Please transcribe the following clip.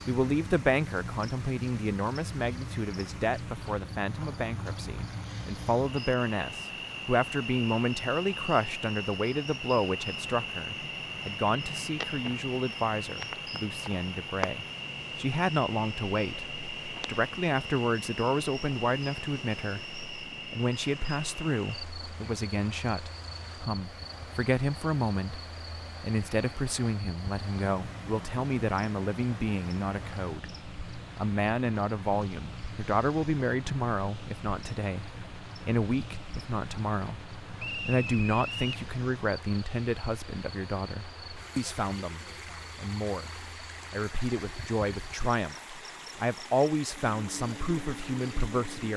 We will leave the banker contemplating the enormous magnitude of his debt before the phantom of bankruptcy, and follow the Baroness, who after being momentarily crushed under the weight of the blow which had struck her, had gone to seek her usual advisor, Lucien Debray. She had not long to wait. Directly afterwards the door was opened wide enough to admit her, and when she had passed through, it was again shut. Come, forget him for a moment, and instead of pursuing him, let him go. You will tell me that I am a living being and not a code, a man and not a volume. Your daughter will be married tomorrow, if not today, in a week, if not tomorrow, and I do not think you can regret the intended husband of your daughter. He's found them, and more. I repeat it with joy, with triumph. I have always found some proof of human perversity